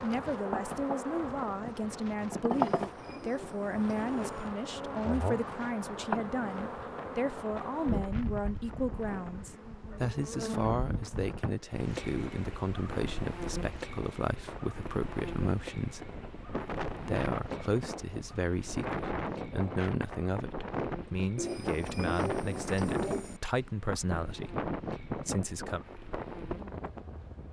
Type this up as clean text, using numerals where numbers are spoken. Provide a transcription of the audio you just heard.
Nevertheless, there was no law against a man's belief. Therefore, a man was punished only for the crimes which he had done. Therefore, all men were on equal grounds. That is as far as they can attain to in the contemplation of the spectacle of life with appropriate emotions. They are close to his very secret, and know nothing of it. Means he gave to man an extended, Titan personality, since his coming.